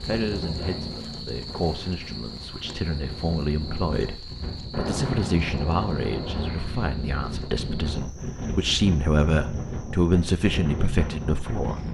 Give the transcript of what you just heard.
Sailors and heads of the coarse instruments which tyranny formerly employed, but the civilization of our age has refined the arts of despotism, which seemed, however, to have been sufficiently perfected before.